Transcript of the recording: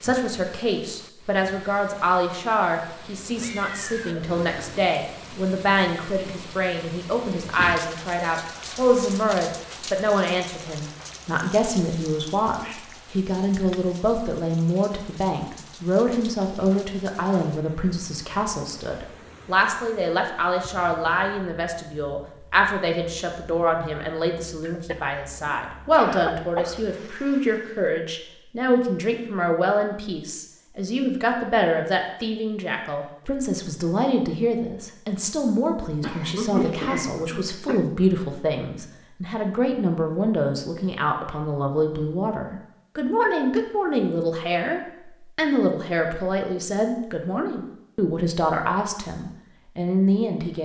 Such was her case, but as regards Ali Shar, he ceased not sleeping till next day, when the bang quitted his brain, and he opened his eyes and cried out, "O Zumurrud!" But no one answered him. Not guessing that he was watched, he got into a little boat that lay moored to the bank, rowed himself over to the island where the princess's castle stood. Lastly, they left Ali Shar lying in the vestibule, after they had shut the door on him and laid the saloon key by his side. "Well done, Tortoise, you have proved your courage. Now we can drink from our well in peace, as you have got the better of that thieving jackal." The princess was delighted to hear this, and still more pleased when she saw the castle, which was full of beautiful things, and had a great number of windows looking out upon the lovely blue water. Good morning, little hare." And the little hare politely said, "Good morning," to what his daughter asked him, and in the end he gave